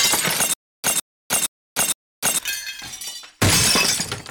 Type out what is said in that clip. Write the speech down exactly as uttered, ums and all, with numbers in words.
(no speech)